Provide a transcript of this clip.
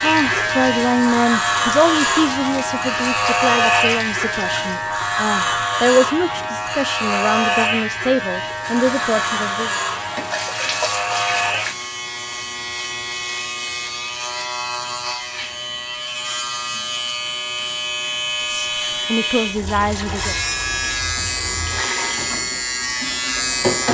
Ah, cried the lame man, his only feebleness of relief declared after long suppression. Ah! There was much discussion around the governor's table when the departure of the and he closed his eyes with a